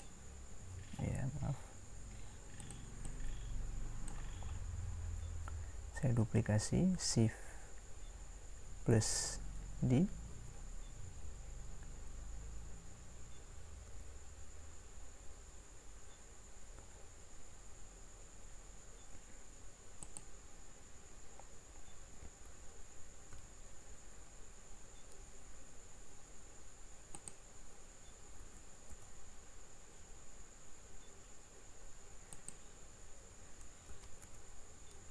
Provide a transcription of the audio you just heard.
Ya maaf, saya duplikasi, shift plus D,